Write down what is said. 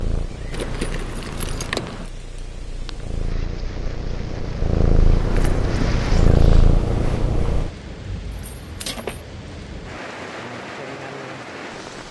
(no speech)